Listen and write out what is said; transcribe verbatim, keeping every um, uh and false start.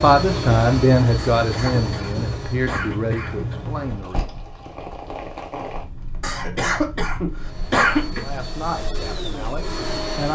By this time, Ben had got his hands in and appeared to be ready to explain the reason. Last night, Captain Alex, and